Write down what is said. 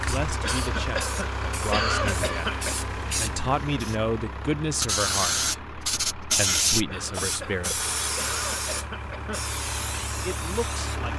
Blessed be the chest that brought us near death, and taught me to know the goodness of her heart and the sweetness of her spirit. It looks like